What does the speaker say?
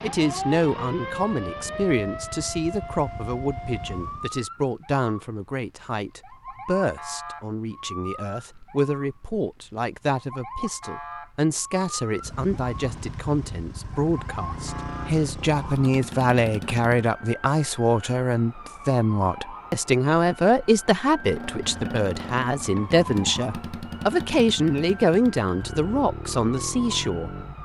It is no uncommon experience to see the crop of a wood pigeon that is brought down from a great height burst on reaching the earth with a report like that of a pistol and scatter its undigested contents broadcast. His Japanese valet carried up the ice water, and then what? Interesting, however, is the habit which the bird has in Devonshire of occasionally going down to the rocks on the seashore